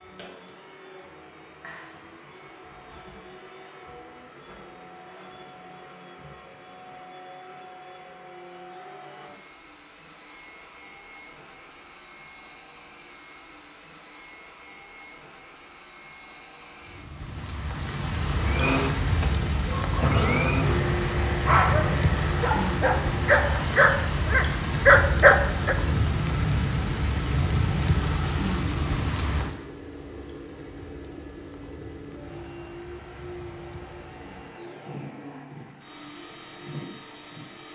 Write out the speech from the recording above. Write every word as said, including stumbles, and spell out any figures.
(no speech)